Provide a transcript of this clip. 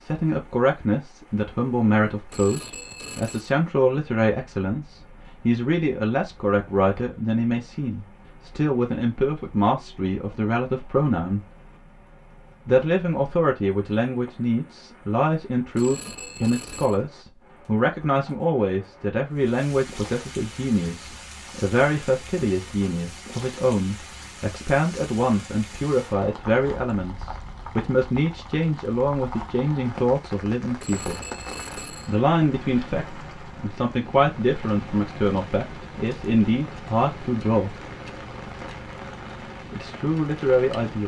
setting up correctness in that humble merit of prose as the central literary excellence, he is really a less correct writer than he may seem, still with an imperfect mastery of the relative pronoun. That living authority which language needs lies in truth in its scholars, who, recognizing always that every language possesses a genius, a very fastidious genius, of its own, expand at once and purify its very elements, which must needs change along with the changing thoughts of living people. The line between fact and something quite different from external fact is, indeed, hard to draw. Its true literary ideal.